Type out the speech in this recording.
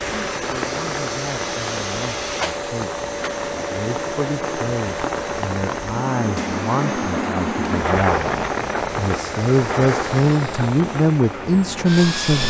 Eu já actually gratefully prayed when my eyes wanted me to be well. The slave girls came to meet them with instruments of